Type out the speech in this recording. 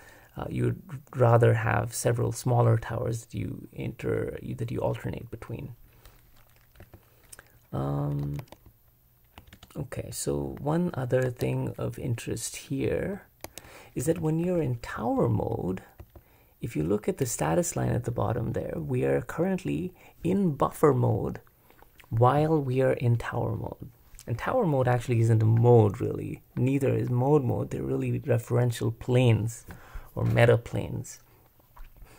you'd rather have several smaller towers that you alternate between. Okay, so one other thing of interest here is that when you're in tower mode, if you look at the status line at the bottom there, we are currently in buffer mode while we are in tower mode. And tower mode actually isn't a mode really, neither is mode. They're really referential planes or meta planes.